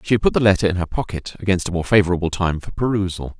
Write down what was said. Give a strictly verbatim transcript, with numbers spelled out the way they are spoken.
She had put the letter in her pocket against a more favourable time for perusal.